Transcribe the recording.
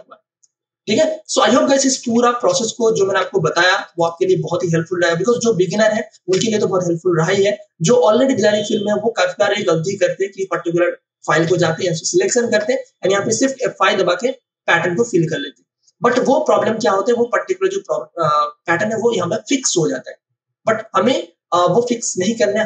ठीक है। सो I hope guys इस पूरा प्रोसेस को जो मैंने आपको बताया वो आपके लिए बहुत ही हेल्पफुल रहा, बिकॉज जो बिगिनर है उनके लिए तो बहुत हेल्पफुल रहा ही है। जो ऑलरेडी डिजाइनिंग फील्ड में वो काफी बार गलती करते हैं कि पर्टिकुलर फाइल को जाते हैं, सिलेक्शन करते हैं और यहाँ पे सिर्फ F5 दबा के पैटर्न को फिल कर लेते हैं। बट वो प्रॉब्लम क्या होता है, वो पर्टिकुलर जो पैटर्न है वो यहाँ पे फिक्स हो जाता है, बट हमें वो फिक्स नहीं करना है।